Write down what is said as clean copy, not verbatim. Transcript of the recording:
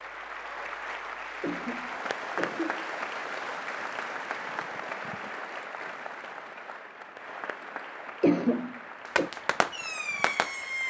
(no speech)